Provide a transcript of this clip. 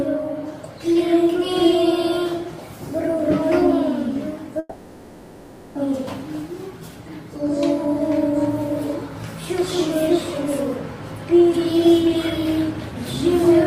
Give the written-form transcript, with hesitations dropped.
(no speech)